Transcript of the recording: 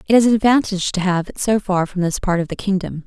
It is an advantage to have it so far from this part of the kingdom.